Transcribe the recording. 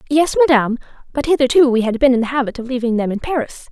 "Yes, madame, but hitherto we had been in the habit of leaving them in Paris.